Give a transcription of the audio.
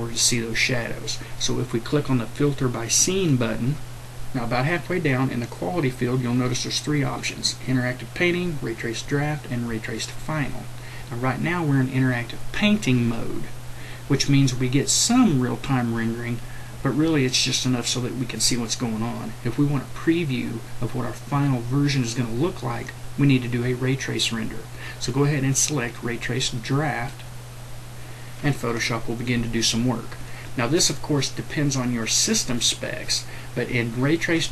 to see those shadows. So if we click on the Filter by Scene button, now about halfway down in the Quality field, you'll notice there's 3 options: Interactive Painting, Ray Traced Draft, and Ray Traced Final. Now right now we're in Interactive Painting mode, which means we get some real-time rendering, but really it's just enough so that we can see what's going on. If we want a preview of what our final version is going to look like, we need to do a Ray Trace render. So go ahead and select Ray Traced Draft, and Photoshop will begin to do some work. Now this of course depends on your system specs, but in Ray Traced